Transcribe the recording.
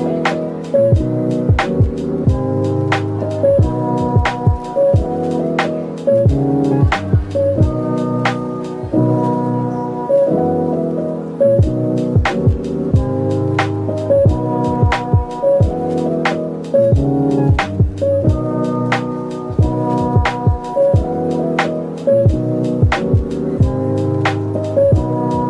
(no speech)